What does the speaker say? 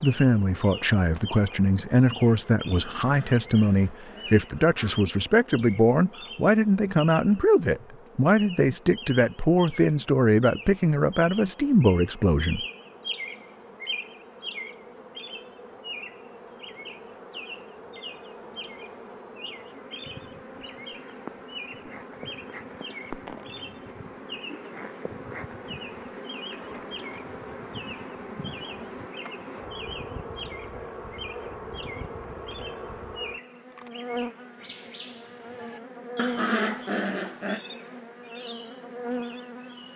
The family fought shy of the questionings, and of course that was high testimony. If the Duchess was respectably born, why didn't they come out and prove it? Why did they stick to that poor thin story about picking her up out of a steamboat explosion?